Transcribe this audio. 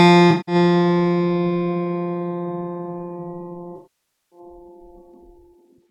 (no speech)